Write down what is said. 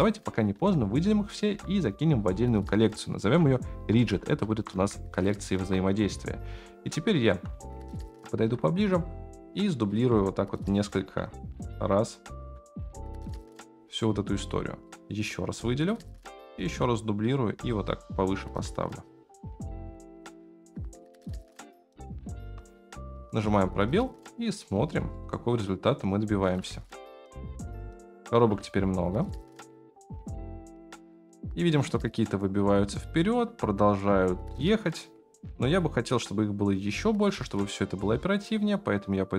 Давайте, пока не поздно, выделим их все и закинем в отдельную коллекцию. Назовем ее Rigid. Это будет у нас коллекция взаимодействия. И теперь я подойду поближе и сдублирую вот так вот несколько раз всю вот эту историю. Еще раз выделю, еще раз дублирую и вот так повыше поставлю. Нажимаем пробел и смотрим, какого результата мы добиваемся. Коробок теперь много. И видим, что какие-то выбиваются вперед, продолжают ехать. Но я бы хотел, чтобы их было еще больше, чтобы все это было оперативнее. Поэтому я пойду